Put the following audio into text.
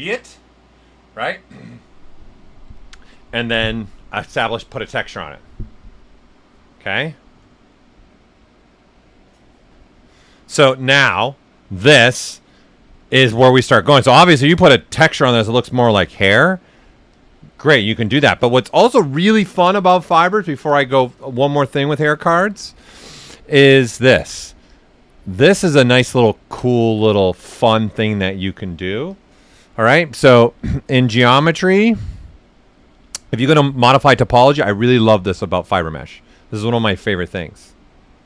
it, right? And then put a texture on it. Okay? So now, this is where we start going. So obviously you put a texture on this that looks more like hair. Great, you can do that. But what's also really fun about fibers, before I go one more thing with hair cards, is this. This is a nice little cool little fun thing that you can do. All right, so in geometry, if you're going to modify topology, I really love this about fiber mesh. This is one of my favorite things.